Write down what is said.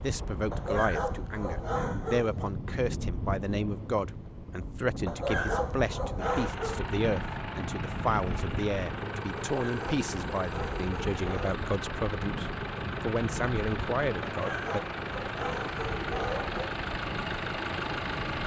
This provoked Goliath to anger, and thereupon cursed him by the name of God, and threatened to give his flesh to the beasts of the earth and to the fowls of the air, to be torn in pieces by them, in judging about God's providence. For when Samuel inquired of God